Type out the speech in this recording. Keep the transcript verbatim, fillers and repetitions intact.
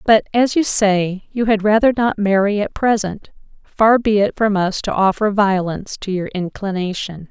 But, as you say, you had rather not marry at present. Far be it from us to offer violence to your inclination.